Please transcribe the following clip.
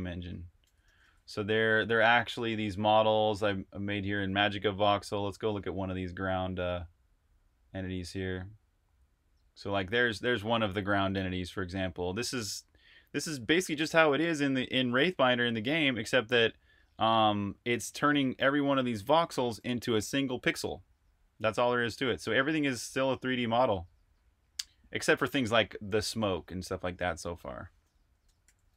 engine. So they're actually these models I made here in Magica Voxel. Let's go look at one of these ground entities here. So like there's one of the ground entities, for example. This is basically just how it is in Wraithbinder in the game, except that it's turning every one of these voxels into a single pixel. That's all there is to it. So everything is still a 3D model, except for things like the smoke and stuff like that so far.